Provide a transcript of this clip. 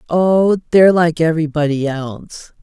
Oh, they're like everybody else.